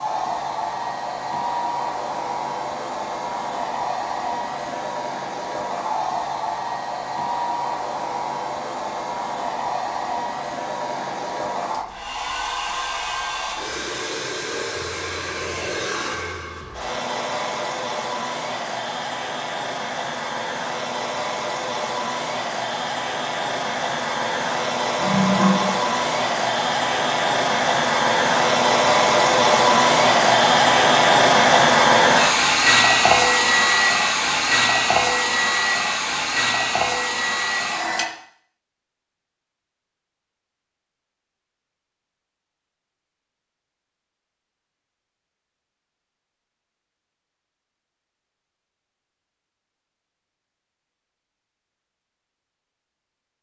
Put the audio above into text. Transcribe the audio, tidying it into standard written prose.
(no speech)